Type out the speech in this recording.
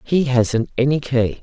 He hasn't any key.